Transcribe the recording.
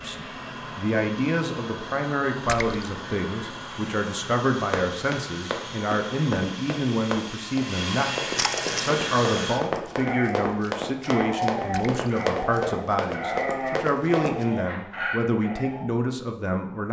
The ideas of the primary qualities of things, which are discovered by our senses, and are in them even when we perceive them not. Such are the bulk, figure, number, situation, and motion of the parts of bodies, which are really in them, whether we take notice of them or not.